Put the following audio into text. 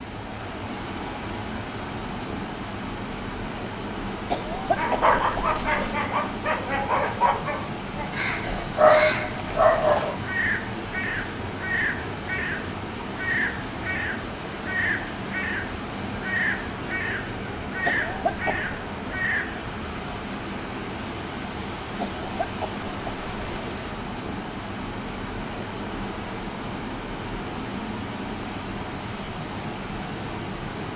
(no speech)